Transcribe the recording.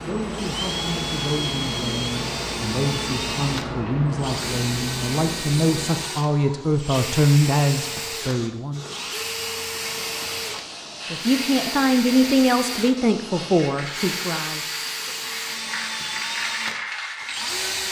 Winds like rain, the light for no such are yet earth are turned as buried once. If you can't find anything else to be thankful for, he cried,